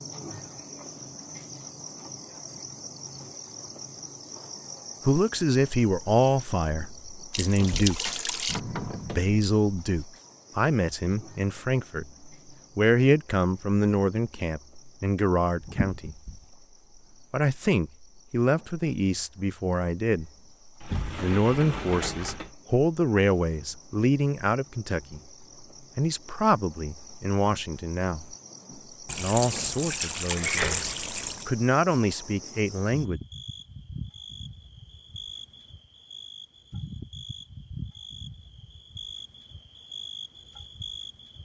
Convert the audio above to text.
who looks as if he were all fire. His name's Duke. Basil Duke. I met him in Frankfurt, where he had come from the northern camp in Girard County. But I think he left for the east before I did. The northern forces hold the railways leading out of Kentucky, and he's probably in Washington now. And all sorts of villagers could not only speak 8 languages,